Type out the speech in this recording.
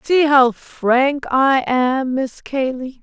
See how frank I am, Miss Kaylee?